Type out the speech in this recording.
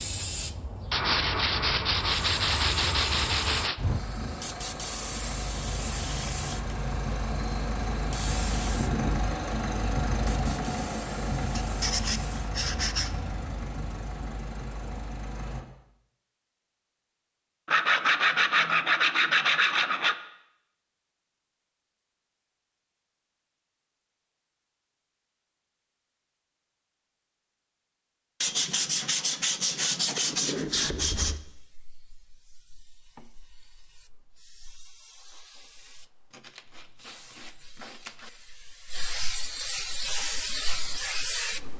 (no speech)